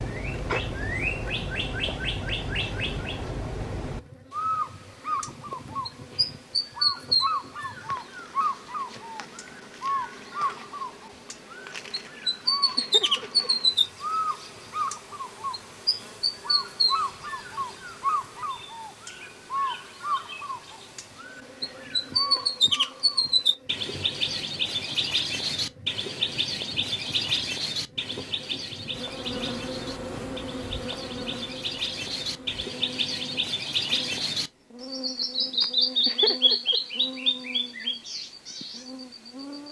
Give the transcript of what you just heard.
(no speech)